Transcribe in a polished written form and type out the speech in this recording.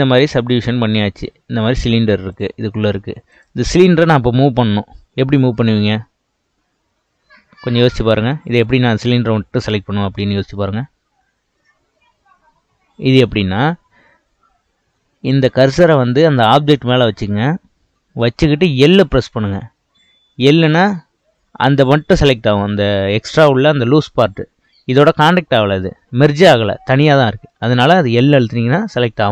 இந்த மாதிரி சப்டிவிஷன் பண்ணியாச்சு. இந்த மாதிரி சிலிண்டர் இருக்குது, இதுக்குள்ளே இருக்குது. இந்த சிலிண்டரை நான் இப்போ மூவ் பண்ணணும். எப்படி மூவ் பண்ணுவீங்க கொஞ்சம் யோசிச்சு பாருங்கள். இதை எப்படி நான் சிலிண்டரை மட்டும் செலக்ட் பண்ணுவேன் அப்படின்னு யோசிச்சு பாருங்கள். இது எப்படின்னா, இந்த கர்சரை வந்து அந்த ஆப்ஜெக்ட் மேலே வச்சுங்க. வச்சுக்கிட்டு எல்லை ப்ரெஸ் பண்ணுங்கள். எல்லுன்னா அந்த மட்டும் செலக்ட் ஆகும். அந்த எக்ஸ்ட்ரா உள்ள அந்த லூஸ் பார்ட்டு இதோட கான்டாக்ட் ஆகலை, அது மெர்ஜ் ஆகலை, தனியாக தான் இருக்குது. அதனால் அது எல் அழுத்தினீங்கன்னா செலக்ட் ஆகும்.